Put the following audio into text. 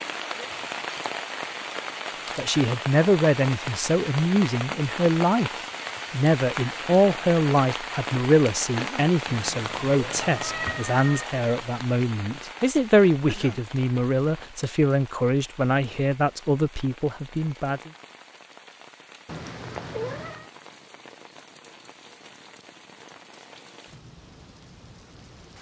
But she had never read anything so amusing in her life. Never in all her life had Marilla seen anything so grotesque as Anne's hair at that moment. Is it very wicked of me, Marilla, to feel encouraged when I hear that other people have been bad?